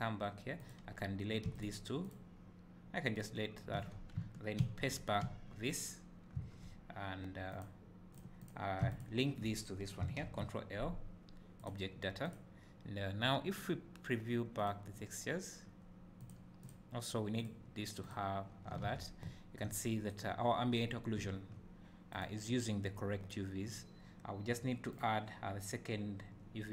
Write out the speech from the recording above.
come back here, I can delete these two. I can just delete that, then paste back this, and link these to this one here, Control L, object data. Now if we preview back the textures, also we need this to have that. You can see that our ambient occlusion is using the correct UVs. We just need to add the second